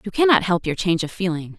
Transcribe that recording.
You cannot help your change of feeling.